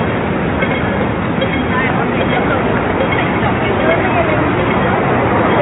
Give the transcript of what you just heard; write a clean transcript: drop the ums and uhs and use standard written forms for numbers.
(no speech)